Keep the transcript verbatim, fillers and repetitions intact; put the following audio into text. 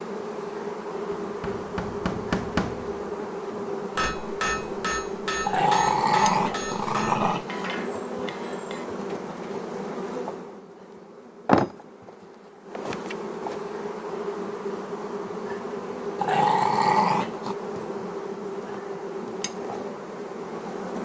(no speech)